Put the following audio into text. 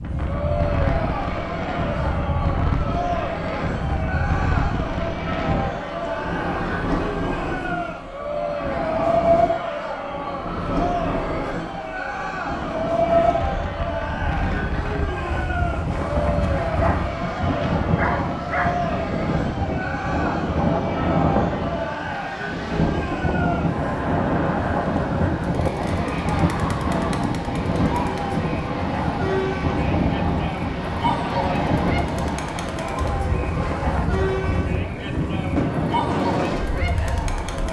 (no speech)